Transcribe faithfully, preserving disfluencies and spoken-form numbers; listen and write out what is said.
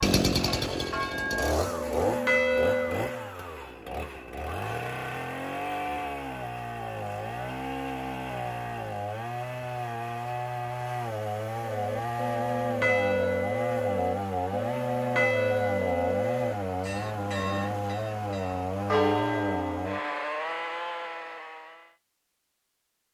(no speech)